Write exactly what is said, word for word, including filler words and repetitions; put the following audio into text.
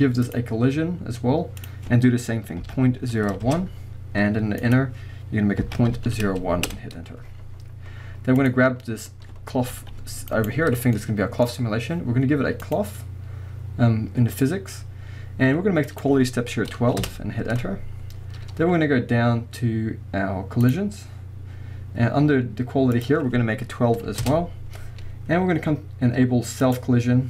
give this a collision as well, and do the same thing, zero point zero one, and in the inner, you're gonna make it zero point zero one and hit enter. Then we're gonna grab this cloth over here, the thing that's gonna be our cloth simulation. We're gonna give it a cloth um, in the physics, and we're gonna make the quality steps here at twelve and hit enter. Then we're gonna go down to our collisions, and under the quality here, we're gonna make it twelve as well. And we're gonna come enable self collision